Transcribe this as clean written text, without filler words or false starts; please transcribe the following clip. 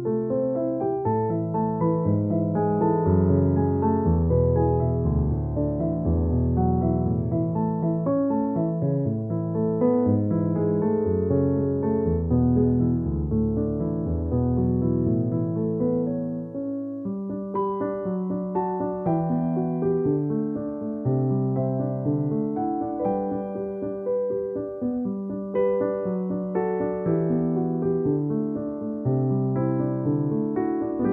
(no speech)